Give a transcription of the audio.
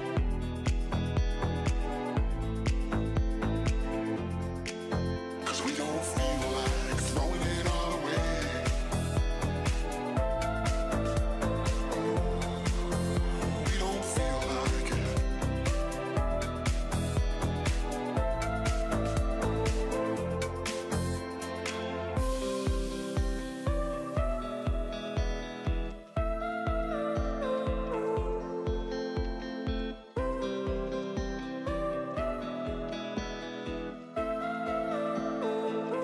(no speech)